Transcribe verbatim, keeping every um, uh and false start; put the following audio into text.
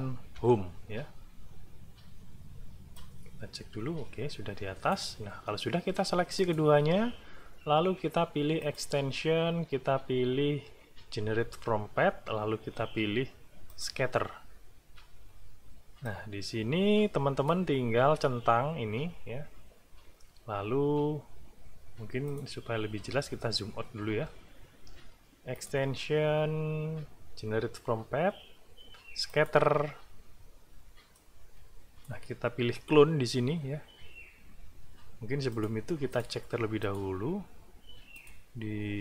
home ya. Kita cek dulu, oke sudah di atas. Nah kalau sudah, kita seleksi keduanya, lalu kita pilih extension, kita pilih generate from path, lalu kita pilih scatter. Nah di sini teman-teman tinggal centang ini ya, lalu mungkin supaya lebih jelas kita zoom out dulu ya. Extension generate from path, scatter. Nah, kita pilih clone di sini ya. Mungkin sebelum itu kita cek terlebih dahulu di